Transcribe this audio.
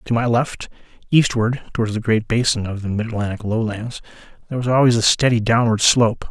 To my left, eastward, towards the Great Basin of the Mid-Atlantic lowlands, there was always a steady downward slope,